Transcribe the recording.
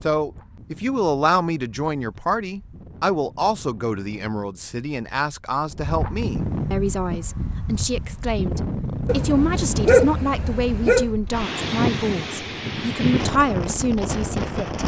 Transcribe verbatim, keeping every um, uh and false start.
So, if you will allow me to join your party, I will also go to the Emerald City and ask Oz to help me. Mary's eyes, and she exclaimed, "If your Majesty does not like the way we do and dance at my balls, you can retire as soon as you see fit."